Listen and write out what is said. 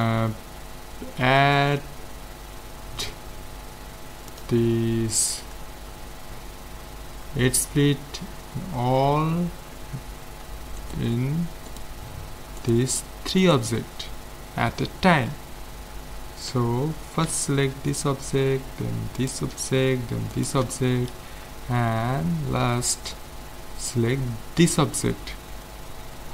add this edge split all in these 3 objects at a time. So first select this object, then this object, then this object, and last select this object.